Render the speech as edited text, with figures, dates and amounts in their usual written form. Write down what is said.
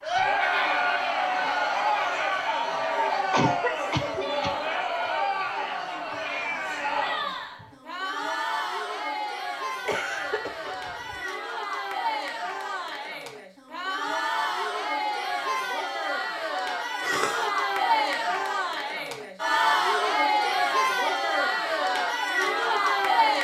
(no speech)